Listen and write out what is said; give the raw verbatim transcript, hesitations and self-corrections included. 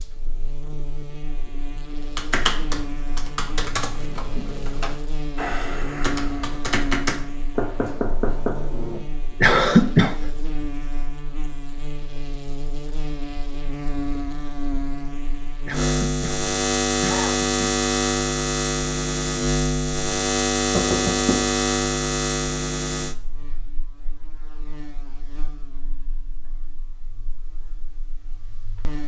(no speech)